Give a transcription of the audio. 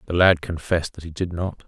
The lad confessed that he did not.